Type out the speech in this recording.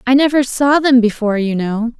I never saw them before, you know.